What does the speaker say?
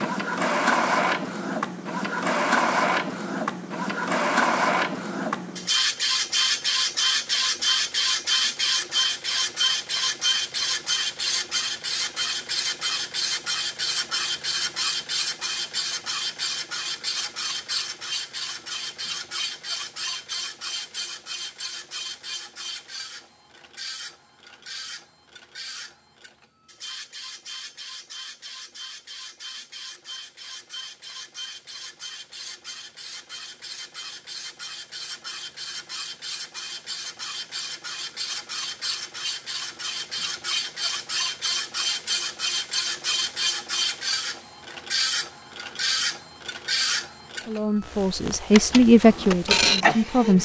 Alarmed forces hastily evacuated eastern provinces.